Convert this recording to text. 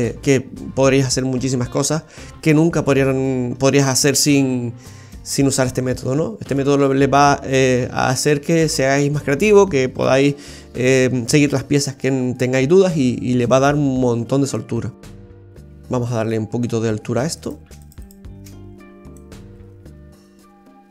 que podrías hacer muchísimas cosas que nunca podrías hacer sin usar este método, ¿no? Este método les va a hacer que seáis más creativos, que podáis seguir las piezas que tengáis dudas y les va a dar un montón de soltura. Vamos a darle un poquito de altura a esto.